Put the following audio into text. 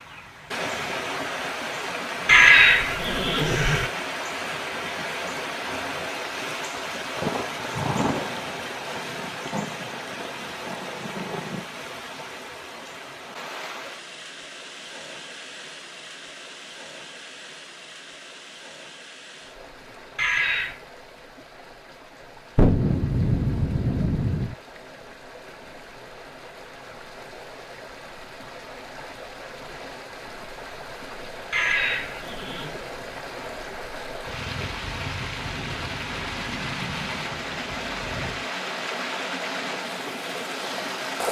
(no speech)